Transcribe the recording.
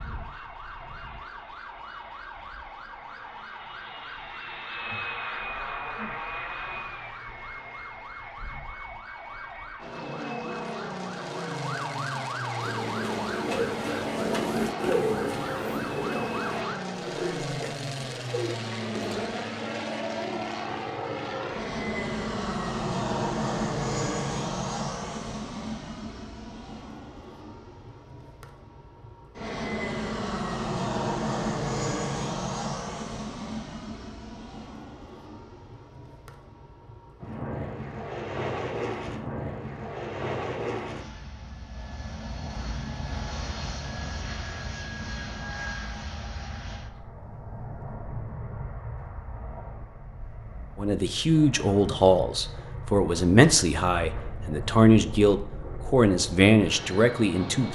One of the huge old halls, for it was immensely high, and the tarnished gilt cornice vanished directly into